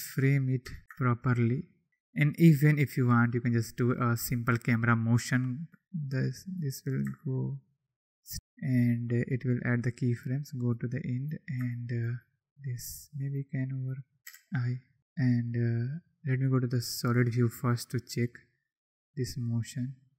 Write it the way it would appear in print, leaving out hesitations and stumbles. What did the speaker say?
frame it properly. And even if you want, you can just do a simple camera motion. This will go and it will add the keyframes. Go to the end and this maybe can work. And let me go to the solid view first to check this motion.